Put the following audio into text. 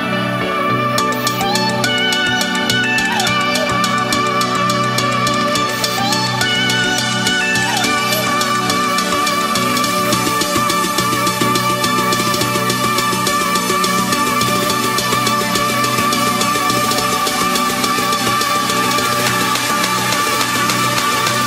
(no speech)